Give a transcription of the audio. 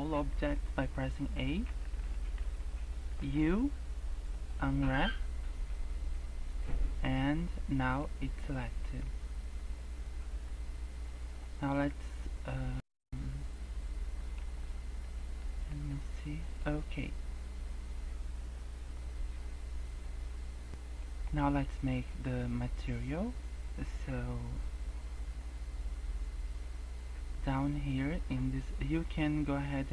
object by pressing A. U, unwrap, and now it's selected. Now let's let me see. Okay. Now let's make the material. So down here in this, you can go ahead